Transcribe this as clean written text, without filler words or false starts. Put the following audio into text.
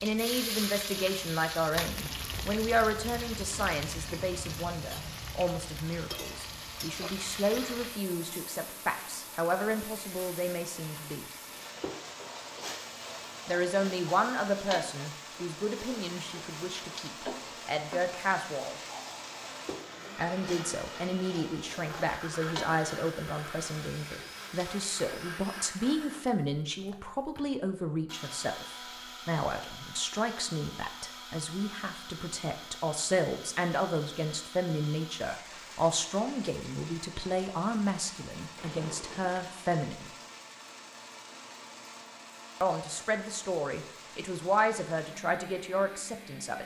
In an age of investigation like our own, when we are returning to science as the base of wonder, almost of miracles, we should be slow to refuse to accept facts, however impossible they may seem to be. There is only one other person whose good opinion she could wish to keep, Edgar Caswall. Adam did so, and immediately shrank back as though his eyes had opened on pressing danger. That is so, but being feminine, she will probably overreach herself. Now, Adam, it strikes me that, as we have to protect ourselves and others against feminine nature, our strong game will be to play our masculine against her feminine. On to spread the story. It was wise of her to try to get your acceptance of it.